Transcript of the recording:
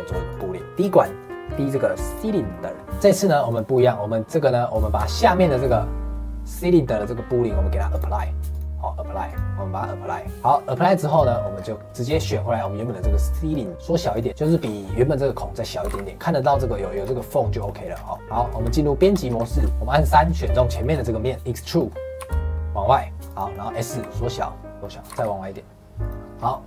做一个布列，滴管滴这个 cylinder。这次呢，我们不一样，我们这个呢，我们把下面的这个 cylinder 的这个布林，我们给它 apply， 好 apply， 我们把它 apply， 好 apply 之后呢，我们就直接选回来我们原本的这个 ceiling， 缩小一点，就是比原本这个孔再小一点点，看得到这个有这个缝就 OK 了。好，我们进入编辑模式，我们按3选中前面的这个面 extrude， 往外，好，然后 S 缩小，再往外一点，好。